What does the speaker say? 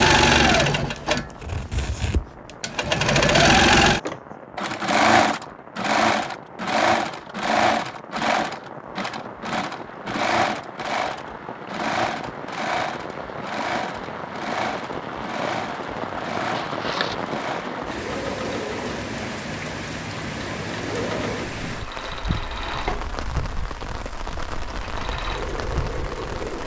(no speech)